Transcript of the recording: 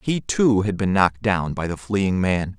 He too had been knocked down by the fleeing man.